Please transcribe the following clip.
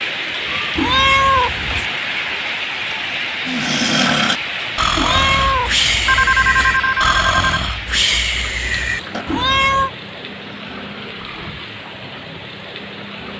(no speech)